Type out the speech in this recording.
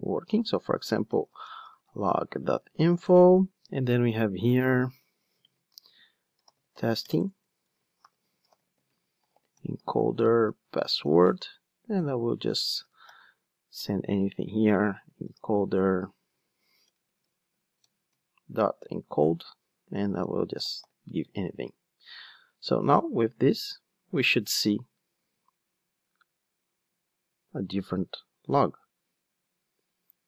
working. So for example, log.info, and then we have here testing encoder password, and I will just send anything here, encoder dot encode, and I will just give anything. So now with this we should see a different log.